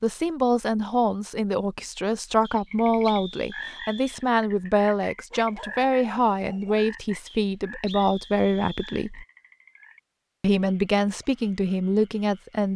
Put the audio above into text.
The cymbals and horns in the orchestra struck up more loudly, and this man with bare legs jumped very high and waved his feet about very rapidly. And began speaking to him, looking at and